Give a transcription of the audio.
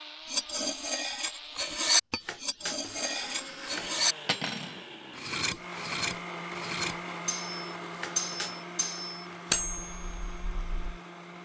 (no speech)